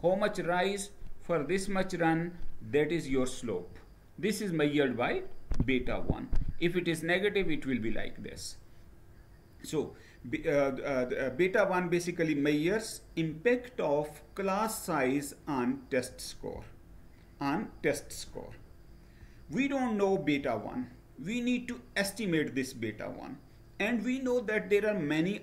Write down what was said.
how much rise for this much run, that is your slope. This is measured by beta 1. If it is negative, it will be like this. So beta 1 basically measures impact of class size on test score. We don't know beta 1. We need to estimate this beta 1. And we know that there are many